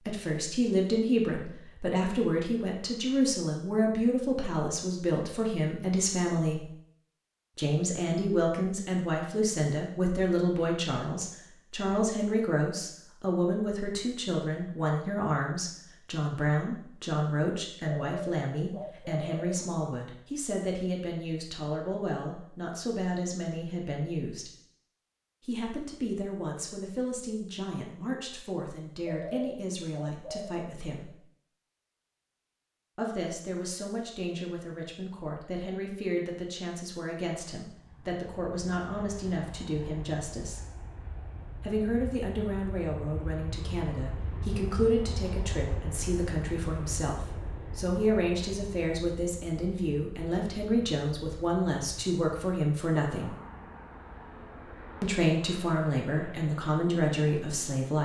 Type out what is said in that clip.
At first he lived in Hebron, but afterward he went to Jerusalem, where a beautiful palace was built for him and his family. James Andy Wilkins and wife Lucinda, with their little boy Charles, Charles Henry Gross, a woman with her 2 children, one in her arms, John Brown, John Roach and wife Lambie, and Henry Smallwood. He said that he had been used tolerable well, not so bad as many had been used. He happened to be there once when the Philistine giant marched forth and dared any Israelite to fight with him. Of this there was so much danger with the Richmond court that Henry feared that the chances were against him, that the court was not honest enough to do him justice. Having heard of the Underground Railroad running to Canada, he concluded to take a trip and see the country for himself. So he arranged his affairs with this end in view and left Henry Jones with one less to work for him for nothing. Trained to farm labor and the common drudgery of slave life.